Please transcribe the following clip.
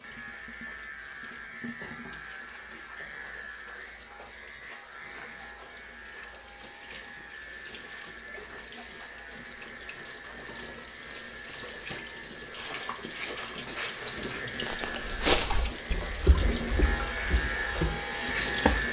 (no speech)